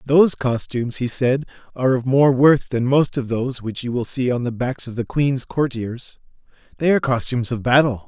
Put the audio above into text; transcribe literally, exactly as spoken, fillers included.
Those costumes, he said, are of more worth than most of those which you will see on the backs of the queen's courtiers. They are costumes of battle,